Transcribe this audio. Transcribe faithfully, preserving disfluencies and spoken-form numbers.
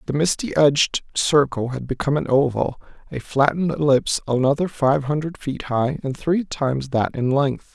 The misty-edged circle had become an oval, a flattened ellipse another five hundred feet high and three times that in length.